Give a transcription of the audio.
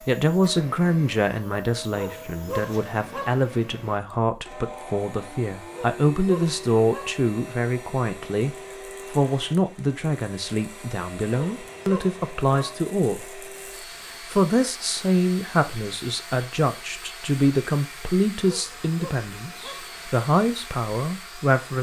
Yet there was a grandeur in my desolation that would have elevated my heart but for the fear. I opened this door too very quietly, for was not the dragon asleep down below? Relative applies to all. For this same happiness is adjudged to be the completest independence, the highest power, reverence,